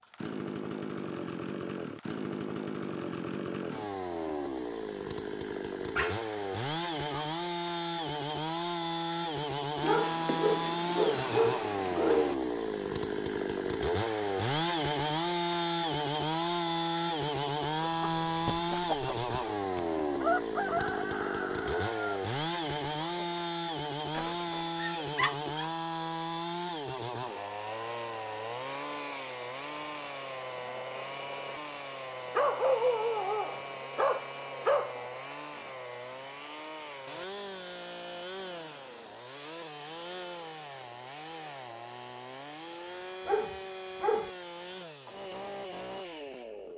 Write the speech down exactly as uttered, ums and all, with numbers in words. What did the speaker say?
(no speech)